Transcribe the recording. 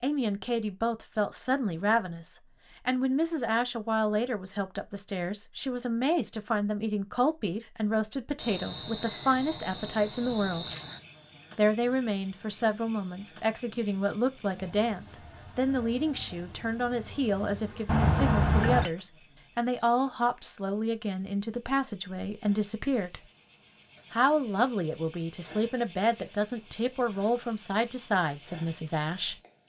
Amy and Katy both felt suddenly ravenous, and when Mrs. Ashe a while later was helped up the stairs, she was amazed to find them eating cold beef and roasted potatoes with the finest appetites in the world. There they remained for several moments, executing what looked like a dance. Then the leading shoe turned on its heel as if giving a signal to the others, and they all hopped slowly again into the passageway and disappeared. "How lovely it will be to sleep in a bed that doesn't tip or roll from side to side," said Mrs. Ashe.